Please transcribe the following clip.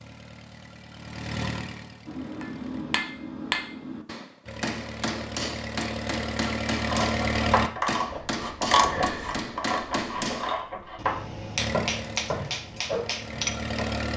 (no speech)